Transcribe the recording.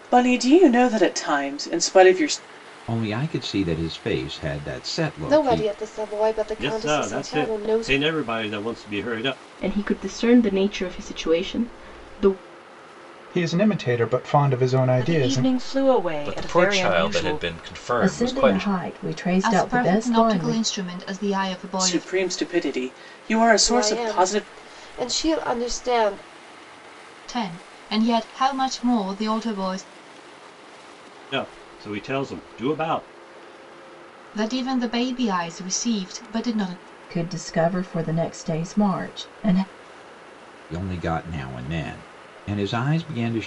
Bunny, do you know that at times, in spite of your... Only I could see that his face had that set look. Nobody at the Savoy but the Countess of Santiago knows... Ain't everybody that wants to be hurried up. And he could discern the nature of his situation. He is an imitator, but fond of his own ideas. The evening flew away but the poor child that had been confirmed was quite... height, we traced out the best an optical instrument as the eye of a boy. Supreme stupidity. You are a source of positive... And she'll understand. 10. And yet, how much more the altar boys... Yeah, so he tells them, do about. That even the baby eyes received, but did not... Could discover for the next day's march, and... He only got now and then. And his eyes began to